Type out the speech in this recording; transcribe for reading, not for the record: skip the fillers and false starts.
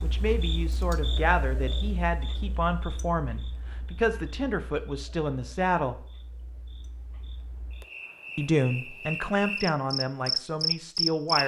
which maybe you sort of gather that he had to keep on performing, because the tenderfoot was still in the saddle. He dune and clamped down on them like so many steel wires.